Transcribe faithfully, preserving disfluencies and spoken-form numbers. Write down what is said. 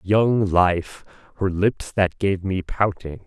young life, her lips that gave me pouting.